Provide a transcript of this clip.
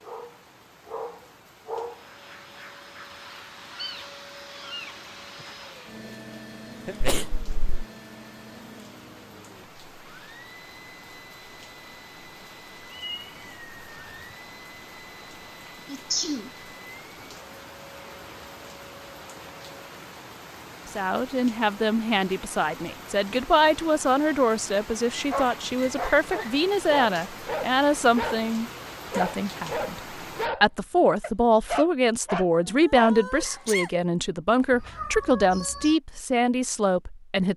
Out and have them handy beside me. Said goodbye to us on her doorstep as if she thought she was a perfect Venus Anna. Anna something. Nothing happened. At the fourth, the ball flew against the boards, rebounded briskly again into the bunker, trickled down the steep, sandy slope, and hit